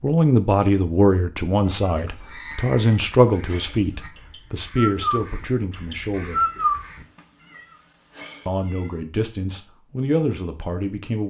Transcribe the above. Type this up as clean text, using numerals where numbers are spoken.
Rolling the body of the warrior to one side, Tarzan struggled to his feet, the spear still protruding from his shoulder. Gone no great distance when the others of the party became